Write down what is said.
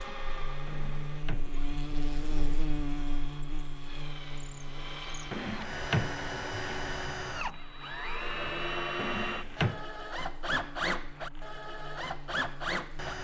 (no speech)